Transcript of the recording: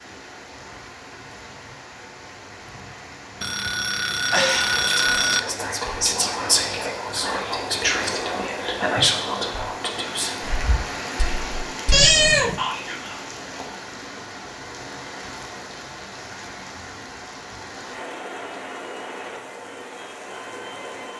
And I shall not allow to do so.